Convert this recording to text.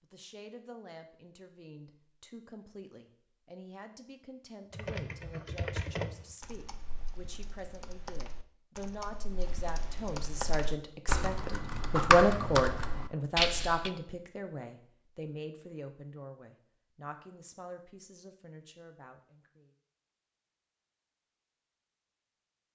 but the shade of the lamp intervened too completely, and he had to be content to wait till the judge chose to speak, which he presently did, though not in the exact tones the sergeant expected. With one accord, and without stopping to pick their way, they made for the open doorway, knocking the smaller pieces of furniture about and creating